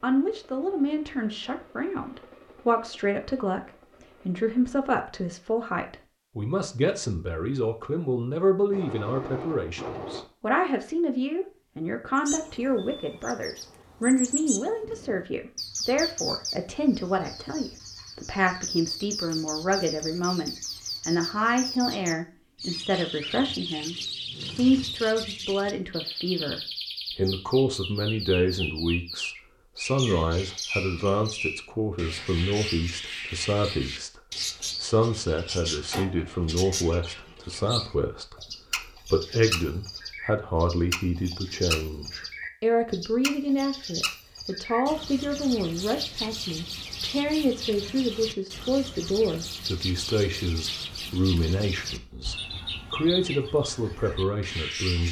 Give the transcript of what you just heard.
on which the little man turned sharp round, walked straight up to Gluck, and drew himself up to his full height. "We must get some berries, or Klim will never believe in our preparations. What I have seen of you, and your conduct to your wicked brothers, renders me willing to serve you. Therefore, attend to what I tell you." The path became steeper and more rugged every moment, and the high hill air, instead of refreshing him, seemed to throw his blood into a fever. In the course of many days and weeks, sunrise had advanced its quarters from northeast to southeast. Sunset had receded from northwest to southwest, but Egdon had hardly heeded the change. Ere I could breathe again after it, the tall figure of a woman rushed past me, tearing its way through the bushes towards the door. The Eustatia's ruminations created a bustle of preparation at Bloom's